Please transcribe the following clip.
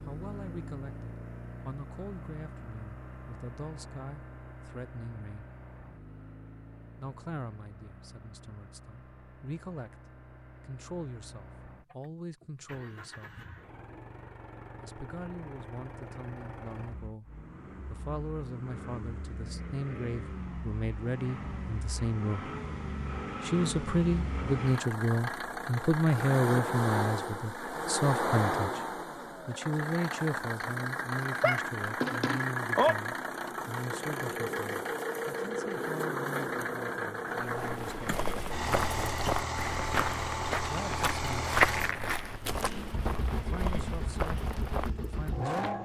How well I recollect it, on a cold grey afternoon, with a dull sky, threatening rain. Now, Clara, my dear, said Mr. Murdstone, recollect, control yourself, always control yourself. As Pegari was wont to tell me long ago, the followers of my father to the same grave were made ready in the same room. She was a pretty, good-natured girl, and put my hair away from my eyes with a soft, kind touch. But she was very cheerful at home, and never finished her work, and leaning a good time, and I was so grateful for her. I can't say how I wanted to go to her, and I was